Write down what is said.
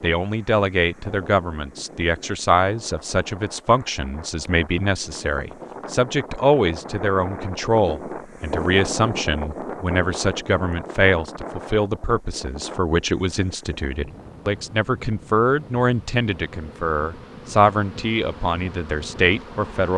They only delegate to their governments the exercise of such of its functions as may be necessary, subject always to their own control, and to reassumption whenever such government fails to fulfill the purposes for which it was instituted. Republics never conferred nor intended to confer sovereignty upon either their state or federal